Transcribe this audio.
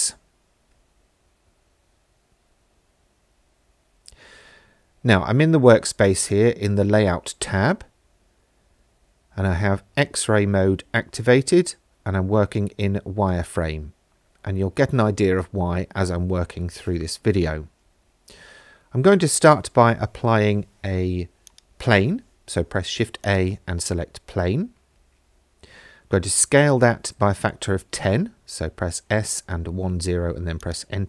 Now I'm in the workspace here in the Layout tab, and I have X-ray mode activated, and I'm working in wireframe, and you'll get an idea of why as I'm working through this video. I'm going to start by applying a plane, so press Shift A and select plane. I'm going to scale that by a factor of 10, so press S and 10 and then press Enter.